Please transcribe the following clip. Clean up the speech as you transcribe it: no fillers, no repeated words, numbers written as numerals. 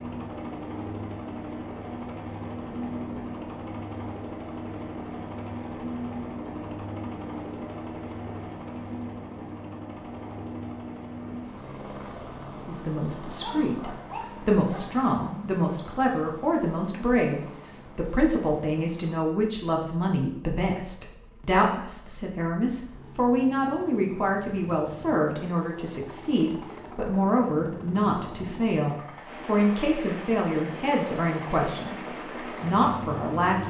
This is the most discreet, the most strong, the most clever, or the most brave. The principal thing is to know which loves money the best." "Doubtless," said Aramis, "for we not only require to be well served in order to succeed, but moreover not to fail, for in case of failure heads are in question, not for our lackey.